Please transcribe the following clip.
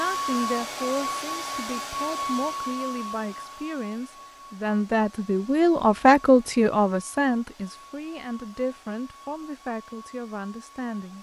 Nothing, therefore, seems to be taught more clearly by experience than that the will or faculty of assent is free and different from the faculty of understanding.